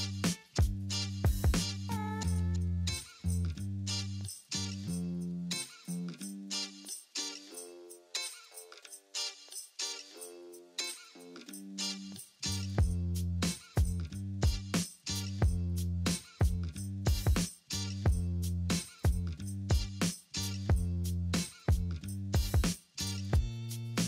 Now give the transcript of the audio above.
(no speech)